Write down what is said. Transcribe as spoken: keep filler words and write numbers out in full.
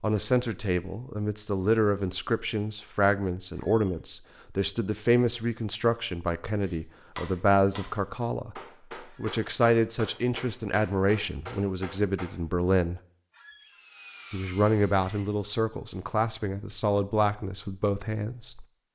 On the center table, amidst a litter of inscriptions, fragments, and ornaments, there stood the famous reconstruction by Kennedy of the Baths of Karkala, which excited such interest and admiration when it was exhibited in Berlin. He was running about in little circles and clasping at the solid blackness with both hands.